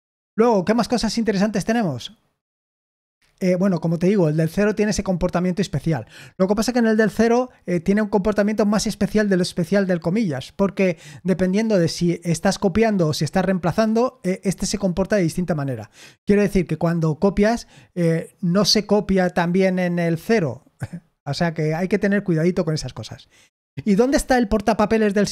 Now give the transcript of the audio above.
Luego, ¿qué más cosas interesantes tenemos? Bueno, como te digo, el del 0 tiene ese comportamiento especial. Lo que pasa es que en el del 0 tiene un comportamiento más especial de lo especial del comillas, porque dependiendo de si estás copiando o si estás reemplazando, este se comporta de distinta manera. Quiero decir que cuando copias, no se copia también en el 0. O sea que hay que tener cuidadito con esas cosas. ¿Y dónde está el portapapeles del